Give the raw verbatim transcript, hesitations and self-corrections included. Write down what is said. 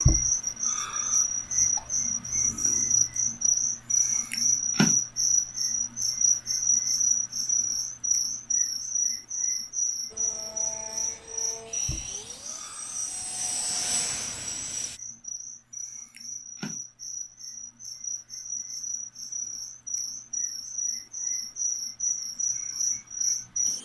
(no speech)